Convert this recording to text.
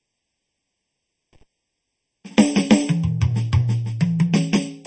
(no speech)